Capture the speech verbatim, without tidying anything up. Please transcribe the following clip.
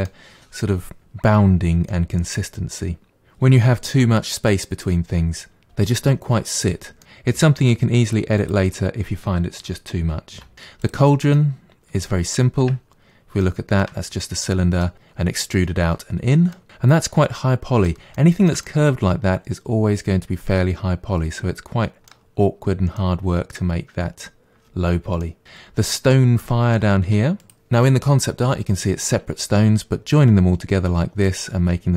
sort of bounding and consistency. When you have too much space between things, they just don't quite sit. It's something you can easily edit later if you find it's just too much. The cauldron is very simple. If we look at that, that's just a cylinder and extruded out and in. And that's quite high poly. Anything that's curved like that is always going to be fairly high poly, so it's quite awkward and hard work to make that low poly. The stone fire down here. Now in the concept art you can see it's separate stones, but joining them all together like this and making